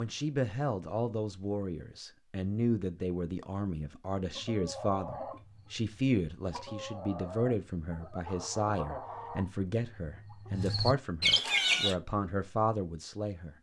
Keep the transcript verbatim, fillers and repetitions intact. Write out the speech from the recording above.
When she beheld all those warriors, and knew that they were the army of Ardashir's father, she feared lest he should be diverted from her by his sire, and forget her, and depart from her, whereupon her father would slay her.